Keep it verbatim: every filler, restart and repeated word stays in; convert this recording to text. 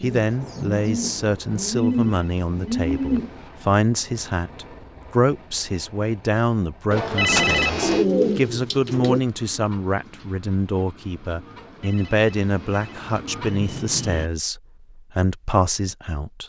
He then lays certain silver money on the table, finds his hat, gropes his way down the broken stairs, gives a good morning to some rat-ridden doorkeeper in bed in a black hutch beneath the stairs, and passes out.